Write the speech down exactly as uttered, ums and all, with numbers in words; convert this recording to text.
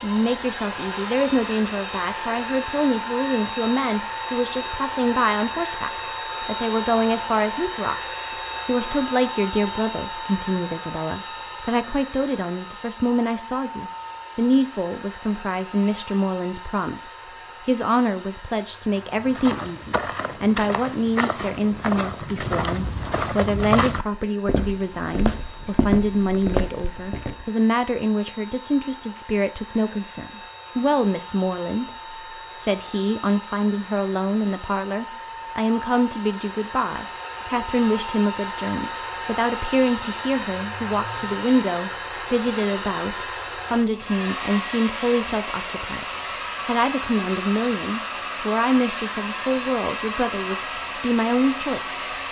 Make yourself easy. There is no danger of that, for I heard Tony hallooing to a man who was just passing by on horseback, that they were going as far as Wickerox. You are so like your dear brother, continued Isabella, that I quite doted on you the first moment I saw you. The needful was comprised in Mister Morland's promise. His honor was pledged to make everything easy, and by what means their income was to be formed, whether landed property were to be resigned, or funded money made over, was a matter in which her disinterested spirit took no concern. "Well, Miss Morland," said he, on finding her alone in the parlour, "I am come to bid you good-bye." Catherine wished him a good journey. Without appearing to hear her, he walked to the window, fidgeted about, hummed a tune, and seemed wholly self-occupied. Had I the command of millions, were I mistress of the whole world, your brother would be my only choice.